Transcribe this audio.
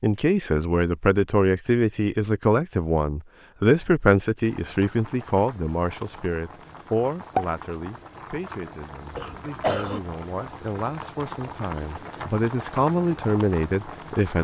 In cases where the predatory activity is a collective one, this propensity is frequently called the martial spirit, or, latterly, patriotism. It is fairly well marked and lasts for some time, but it is commonly terminated if at